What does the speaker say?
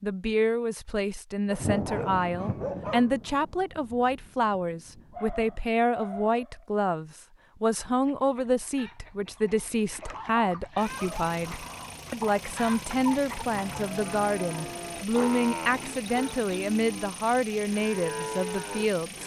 The bier was placed in the center aisle, and the chaplet of white flowers, with a pair of white gloves, was hung over the seat which the deceased had occupied. Like some tender plant of the garden, blooming accidentally amid the hardier natives of the fields.